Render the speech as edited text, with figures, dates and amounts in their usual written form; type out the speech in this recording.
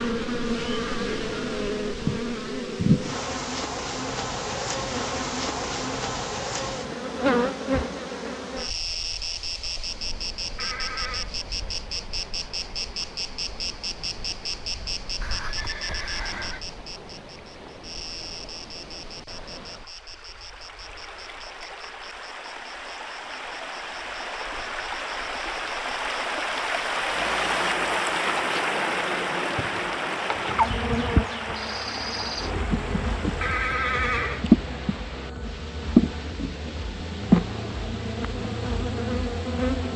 (no speech)